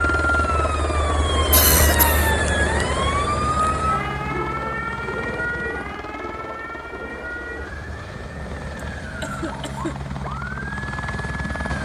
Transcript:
(no speech)